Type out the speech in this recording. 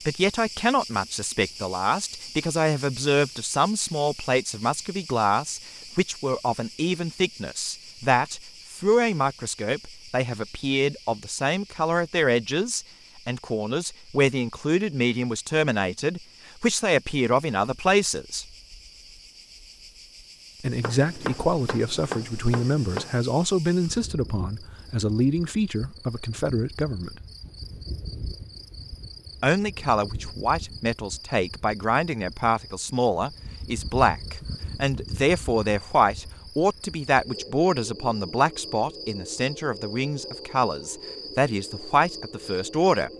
but yet I cannot much suspect the last, because I have observed some small plates of Muscovy glass, which were of an even thickness, that, through a microscope, they have appeared of the same colour at their edges and corners where the included medium was terminated, which they appeared of in other places. An exact equality of suffrage between the members has also been insisted upon as a leading feature of a Confederate government. Only colour which white metals take by grinding their particles smaller is black, and therefore their white ought to be that which borders upon the black spot in the centre of the rings of colours, that is, the white of the first order,